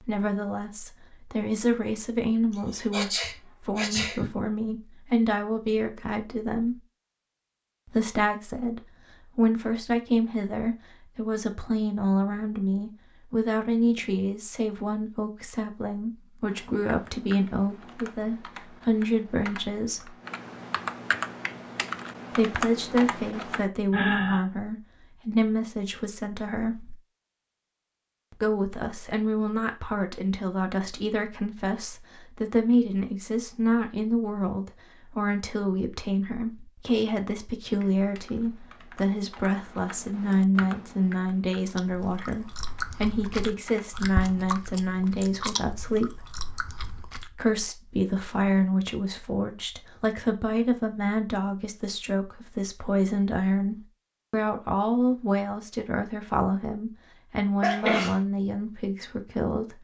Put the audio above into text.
Nevertheless, there is a race of animals who were formed before me, and I will be your guide to them." The stag said, "When first I came hither, there was a plain all around me, without any trees save one oak sapling, which grew up to be an oak with 100 branches. They pledged their faith that they would not harm her, and a message was sent to her. 'Go with us, and we will not part until thou dost either confess that the maiden exists not in the world, or until we obtain her.' Kay had this peculiarity, that his breath lasted 9 nights and 9 days under water, and he could exist 9 nights and 9 days without sleep. Cursed be the fire in which it was forged. Like the bite of a mad dog is the stroke of this poisoned iron." Throughout all Wales did Arthur follow him, and one by one the young pigs were killed.